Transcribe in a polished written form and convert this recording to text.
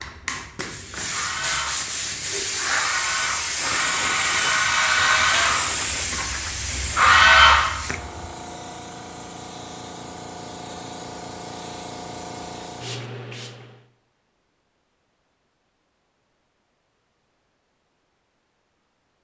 (no speech)